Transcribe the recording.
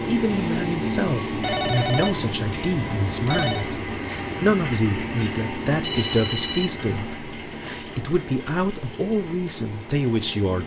Even the man himself can have no such idea in his mind. None of you need let that disturb his feasting. It would be out of all reason, they which you are